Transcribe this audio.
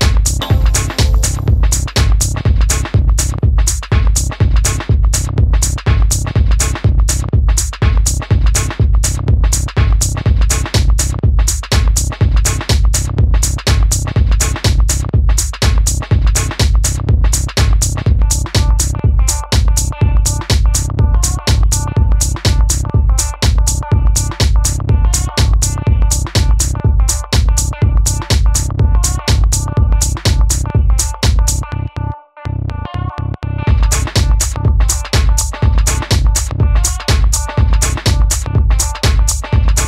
(no speech)